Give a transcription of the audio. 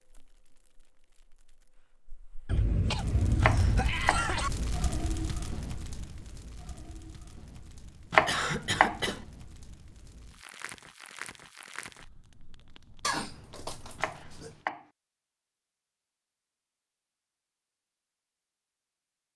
(no speech)